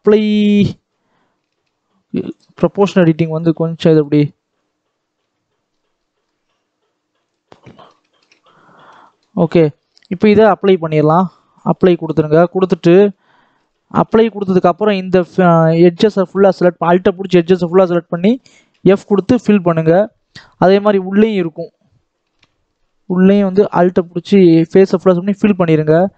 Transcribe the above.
Apply proportional editing வந்து கொஞ்சம் இது அப்படி ஓகே. இப்போ இதை அப்ளை பண்ணிடலாம். அப்ளை கொடுத்துருங்க. கொடுத்துட்டு அப்ளை கொடுத்ததுக்கப்புறம் இந்த எட்ஜஸை ஃபுல்லாக செலக்ட் அல்ட்டை பிடிச்சி எட்ஜஸை ஃபுல்லாக செலக்ட் பண்ணி எஃப் கொடுத்து ஃபில் பண்ணுங்கள். அதே மாதிரி உள்ளேயும் இருக்கும். உள்ளேயும் வந்து அல்ட்டை பிடிச்சி ஃபேஸை ஃபுல்லாக பண்ணி ஃபில் பண்ணிடுங்க.